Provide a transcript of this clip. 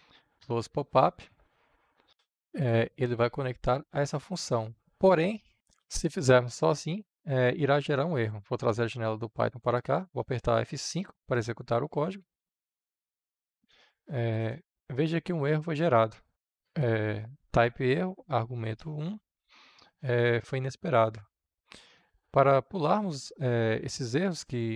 close pop-up, ele vai conectar a essa função. Porém, se fizermos só assim, irá gerar um erro. Vou trazer a janela do Python para cá, vou apertar F5 para executar o código. Veja que um erro foi gerado. Type erro, argumento 1, foi inesperado. Para pularmos esses erros que